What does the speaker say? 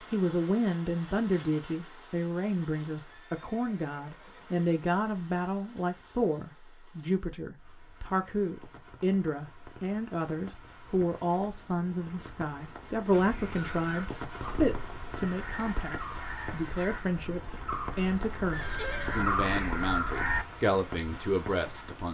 He was a wind and thunder deity, a rain-bringer, a corn-god, and a god of battle like Thor, Jupiter, Tarku, Indra, and others, who were all sons of the sky. Several African tribes split to make compacts, declare friendship, and to curse. The Murvang were mounted, galloping two abreast upon